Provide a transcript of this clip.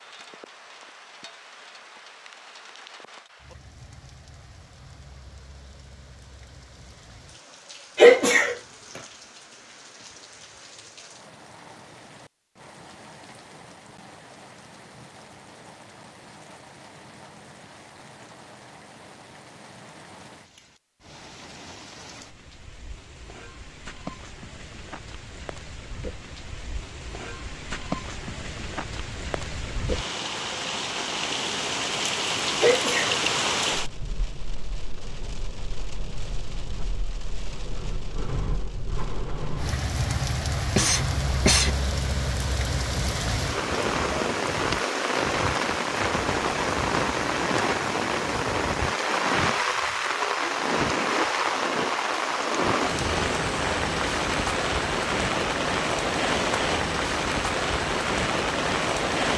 (no speech)